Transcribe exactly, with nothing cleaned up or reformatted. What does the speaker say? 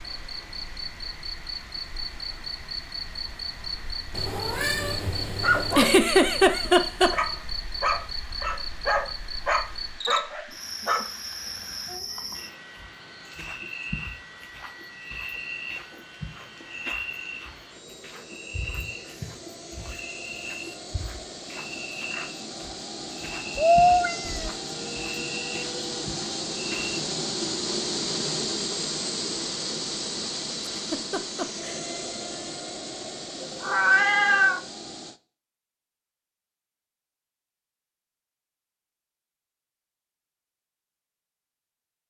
(no speech)